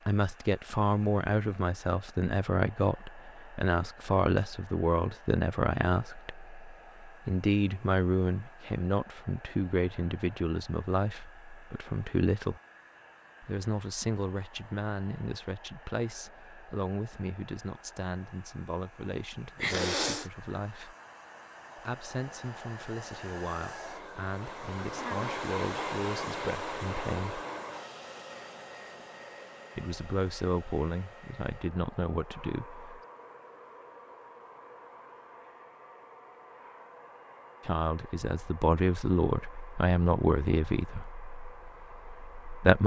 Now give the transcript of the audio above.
I must get far more out of myself than ever I got, and ask far less of the world than ever I asked. Indeed, my ruin came not from too great individualism of life, but from too little. There is not a single wretched man in this wretched place along with me who does not stand in symbolic relation to the very secret of life. Absents him from felicity a while, and in this harsh world draws his breath in pain. It was a blow so appalling that I did not know what to do. Child is as the body of the Lord. I am not worthy of either. That